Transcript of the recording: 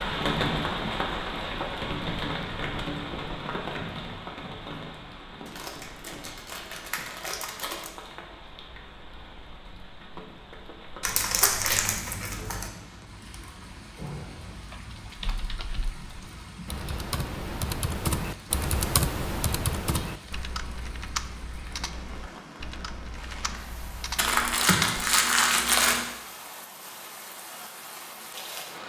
(no speech)